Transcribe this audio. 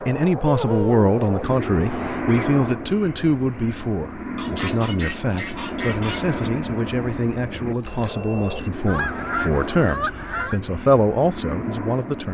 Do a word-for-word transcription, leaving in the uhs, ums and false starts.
In any possible world, on the contrary, we feel that two and two would be four. This is not a mere fact, but a necessity to which everything actual and possible must conform. Four terms, since Othello also is one of the terms